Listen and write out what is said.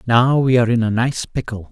Now we are in a nice pickle.